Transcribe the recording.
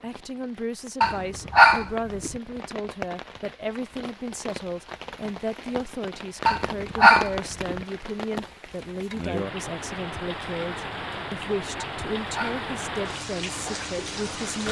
Acting on Bruce's advice, her brother simply told her that everything had been settled and that the authorities concurred with the barrister in the opinion that Lady Dyke was accidentally killed, but wished to inter his dead friend's secret with his